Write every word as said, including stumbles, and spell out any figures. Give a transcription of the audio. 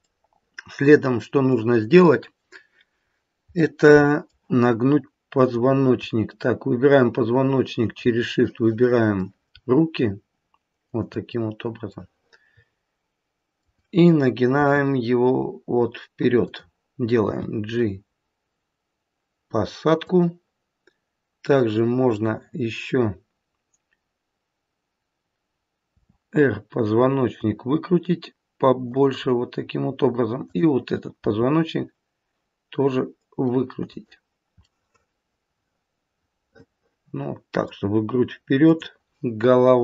Следом, что нужно сделать, это нагнуть позвоночник. Так, выбираем позвоночник, через Shift выбираем руки. Вот таким вот образом. И нагинаем его вот вперед. Делаем G. Посадку. Также можно еще R позвоночник выкрутить побольше вот таким вот образом. И вот этот позвоночник тоже выкрутить. Ну, так, чтобы грудь вперед, голова